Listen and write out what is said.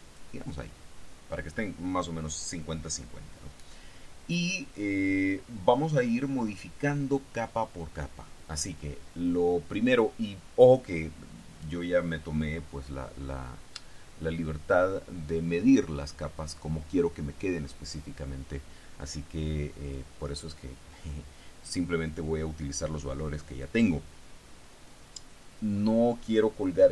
digamos ahí, para que estén más o menos 50-50, ¿no? Y vamos a ir modificando capa por capa. Así que lo primero, y ojo que yo ya me tomé pues la libertad de medir las capas como quiero que me queden específicamente, así que por eso es que simplemente voy a utilizar los valores que ya tengo. No quiero colgar